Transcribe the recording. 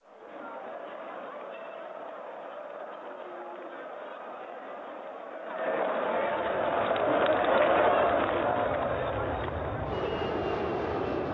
(no speech)